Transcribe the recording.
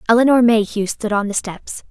Eleanor Mayhew stood on the steps.